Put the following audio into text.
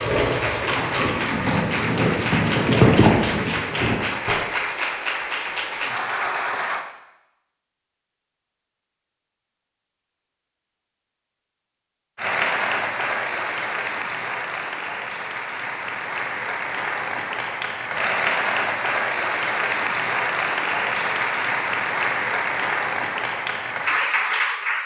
(no speech)